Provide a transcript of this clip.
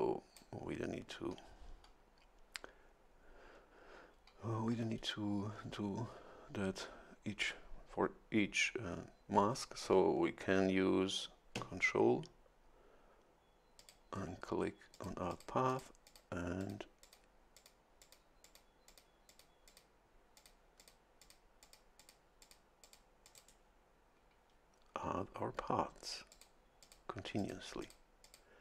we don't need to do that for each mask, so we can use Control and click on our path and add our paths continuously.